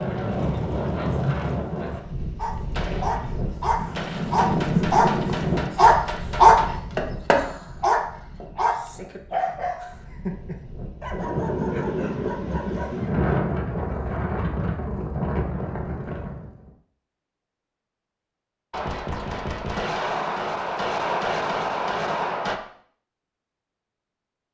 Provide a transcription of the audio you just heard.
Say goodbye.